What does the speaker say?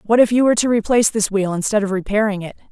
What if you were to replace this wheel instead of repairing it?